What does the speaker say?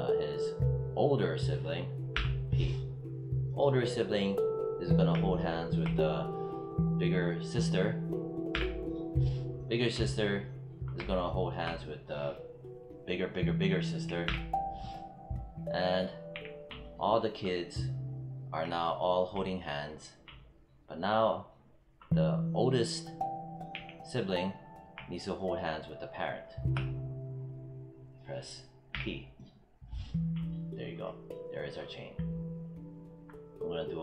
his older sibling, P. Older sibling is gonna hold hands with the bigger sister. Bigger sister is gonna hold hands with the bigger sister. And all the kids are now all holding hands. But now the oldest sibling needs to hold hands with the parent. Press P. There you go. There is our chain. I'm gonna do